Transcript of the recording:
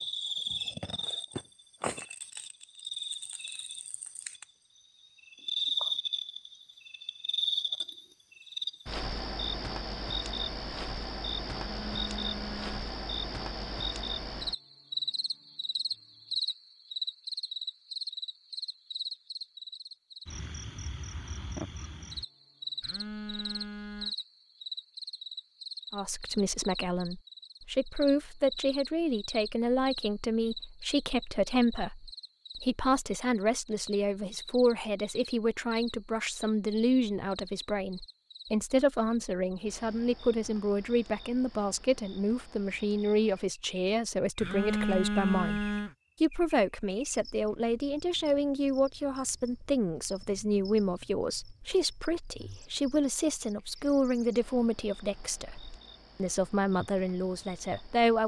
asked Mrs. McAllen. She proved that she had really taken a liking to me. She kept her temper. He passed his hand restlessly over his forehead as if he were trying to brush some delusion out of his brain. Instead of answering, he suddenly put his embroidery back in the basket and moved the machinery of his chair so as to bring it close by mine. "You provoke me," said the old lady, "into showing you what your husband thinks of this new whim of yours. She is pretty. She will assist in obscuring the deformity of Dexter." Of my mother-in-law's letter, though I